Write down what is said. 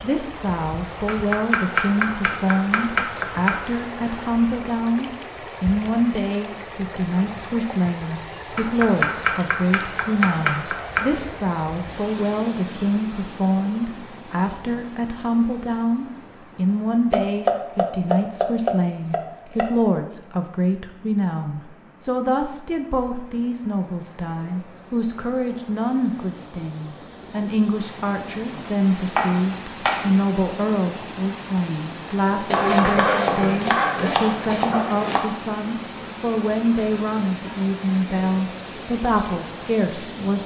This vow full well the king performed. After at Humbledown in one day 50 knights were slain, good lords of great renown. This vow full well the king performed. After at Humbledown in one day 50 knights were slain, good lords of great renown. So thus did both these nobles die, whose courage none could stain. An English archer then perceived the noble earl was slain. Last on their day, the sure setting of the sun, for when they rung the evening bell, the battle scarce was